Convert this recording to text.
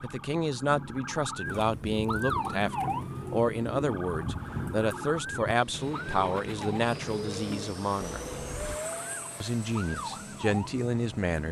that the king is not to be trusted without being looked after, or in other words, that a thirst for absolute power is the natural disease of monarchy. He was ingenious, genteel in his manners,